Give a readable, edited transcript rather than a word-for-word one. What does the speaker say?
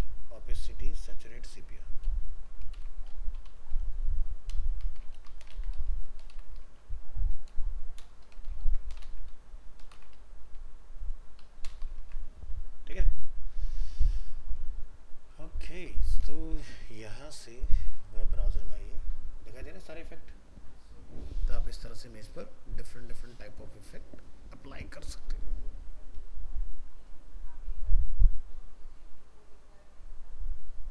opacity saturate sepia. ठीक है, okay. तो यहाँ से वेब ब्राउज़र में आइए, दिखाई दे रहे सारे इफेक्ट। तो आप इस तरह से इमेज पर different type of effect apply कर सकते हो।